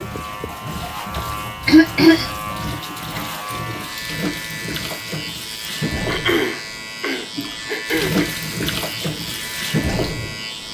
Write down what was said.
(no speech)